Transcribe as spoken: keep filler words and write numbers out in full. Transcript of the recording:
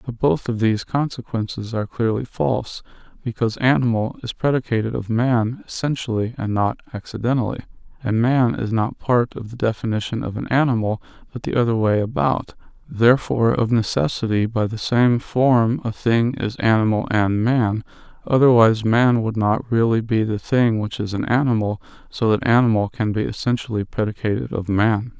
But both of these consequences are clearly false, because animal is predicated of man essentially and not accidentally, and man is not part of the definition of an animal, but the other way about. Therefore, of necessity, by the same form, a thing is animal and man. Otherwise, man would not really be the thing which is an animal, so that animal can be essentially predicated of man.